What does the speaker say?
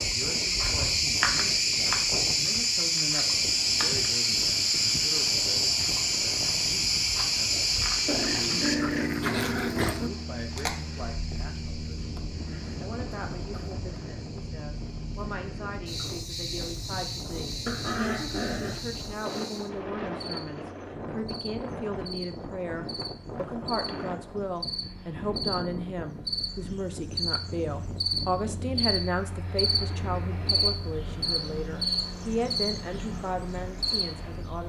My anxiety increases, I get really tired to things. In the church now, even when there were no sermons, for I began to feel the need of prayer, open heart to God's will, and hoped on in Him, whose mercy cannot fail. Augustine had announced the faith of his childhood publicly, she heard later. He had been entered by the Manichaeans as an